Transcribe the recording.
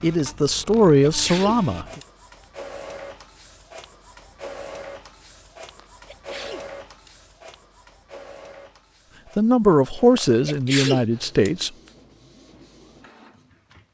It is the story of Sarama. The number of horses in the United States